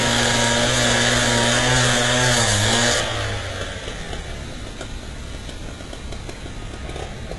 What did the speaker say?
(no speech)